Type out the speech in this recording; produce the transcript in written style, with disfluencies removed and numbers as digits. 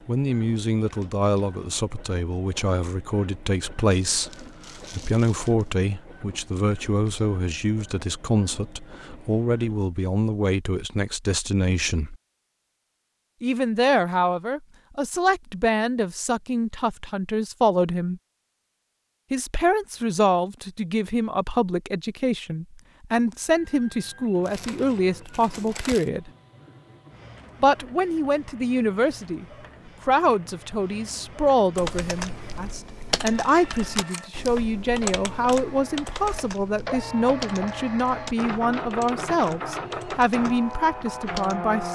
When the amusing little dialogue at the supper table, which I have recorded, takes place, the pianoforte, which the virtuoso has used at his concert, already will be on the way to its next destination. Even there, however, a select band of sucking tuft hunters followed him. His parents resolved to give him a public education, and sent him to school at the earliest possible period. But when he went to the university, crowds of toadies sprawled over him fast, and I proceeded to show Eugenio how it was impossible that this nobleman should not be one of ourselves, having been practiced upon by